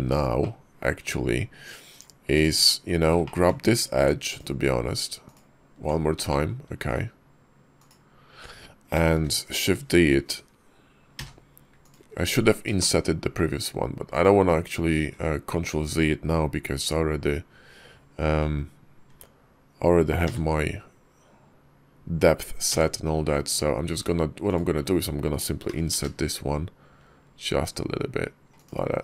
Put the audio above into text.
now actually is, you know, grab this edge, to be honest, one more time, okay, and shift D it. I should have inserted the previous one, but I don't want to actually Control Z it now because I already have my depth set and all that. So I'm just gonna, what I'm gonna do is I'm gonna simply insert this one just a little bit like that.